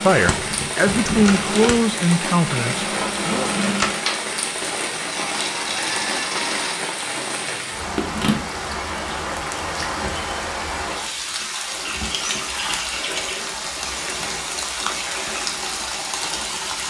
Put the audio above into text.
fire, as between clothes and countenance.